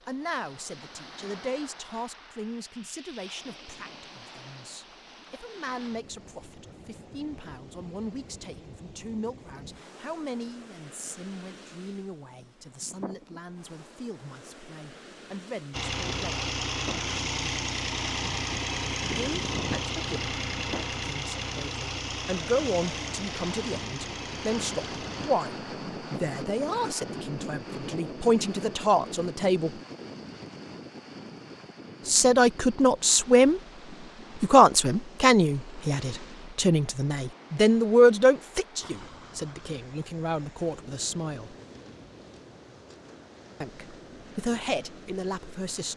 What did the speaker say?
And now, said the teacher, the day's task brings consideration of practical things. If a man makes a profit of £15 on 1 week's taking from 2 milk rounds, how many? And Sim went dreaming away to the sunlit lands where the field mice play, and wrens go red. Begin at the beginning, said Gravely, and go on till you come to the end, then stop. Why? There they are, said the king triumphantly, pointing to the tarts on the table. Said I could not swim? You can't swim, can you? He added, turning to the knave. Then the words don't fit you, said the king, looking round the court with a smile. With her head in the lap of her sister,